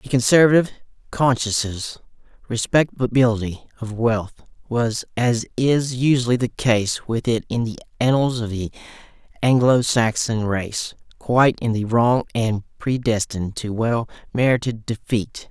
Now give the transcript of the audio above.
The conservative conscience's respectability of wealth was, as is usually the case with it in the annals of the Anglo-Saxon race, quite in the wrong and predestined to well-merited defeat.